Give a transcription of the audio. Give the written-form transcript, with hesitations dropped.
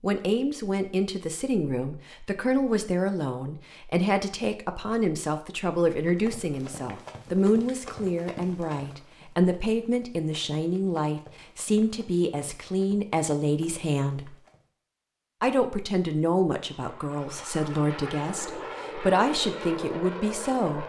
When Ames went into the sitting room, the colonel was there alone and had to take upon himself the trouble of introducing himself. The moon was clear and bright, and the pavement in the shining light seemed to be as clean as a lady's hand. "I don't pretend to know much about girls," said Lord De Guest, "but I should think it would be so.